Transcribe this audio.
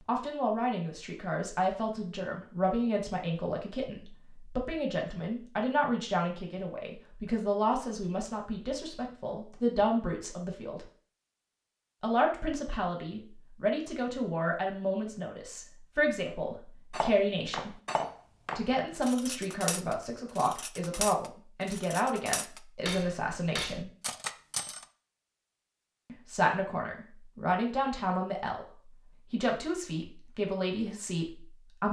Often while riding the streetcars, I have felt a germ rubbing against my ankle like a kitten. But being a gentleman, I did not reach down and kick it away, because the law says we must not be disrespectful to the dumb brutes of the field. A large principality, ready to go to war at a moment's notice. For example, Carey Nation. To get in some of the streetcars about 6 o'clock is a problem, and to get out again is an assassination. Sat in a corner, riding downtown on the L. He jumped to his feet, gave a lady his seat,